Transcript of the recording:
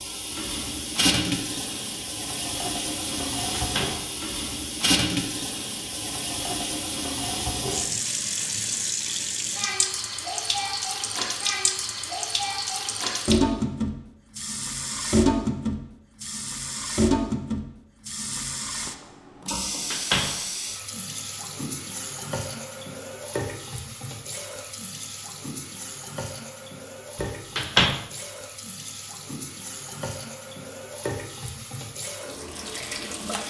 (no speech)